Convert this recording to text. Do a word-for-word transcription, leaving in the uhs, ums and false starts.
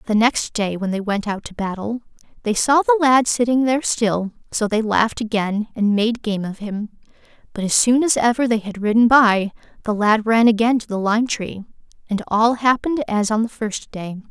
The next day, when they went out to battle, they saw the lad sitting there still, so they laughed again and made game of him. But as soon as ever they had ridden by, the lad ran again to the lime tree, and all happened as on the first day.